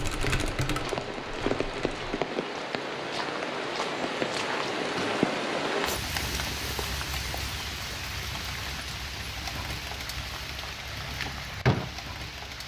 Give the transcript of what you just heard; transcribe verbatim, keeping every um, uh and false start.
(no speech)